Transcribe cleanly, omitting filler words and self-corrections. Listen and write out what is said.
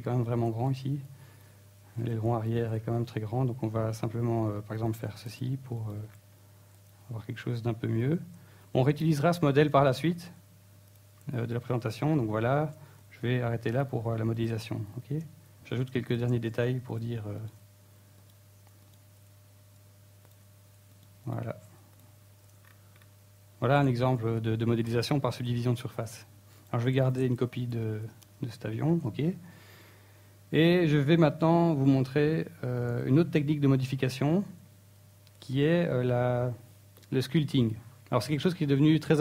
C'est quand même vraiment grand ici. L'aileron arrière est quand même très grand, donc on va simplement, par exemple, faire ceci pour avoir quelque chose d'un peu mieux. On réutilisera ce modèle par la suite de la présentation. Donc voilà, je vais arrêter là pour la modélisation. Okay. J'ajoute quelques derniers détails pour dire... Voilà. Voilà un exemple de modélisation par subdivision de surface. Alors je vais garder une copie de cet avion. Okay. Et je vais maintenant vous montrer une autre technique de modification qui est le sculpting. Alors c'est quelque chose qui est devenu très